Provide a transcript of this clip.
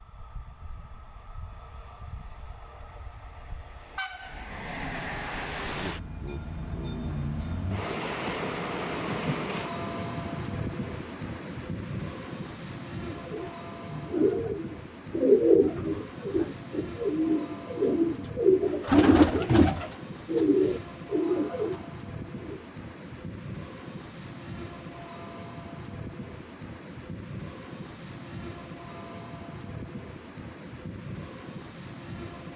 (no speech)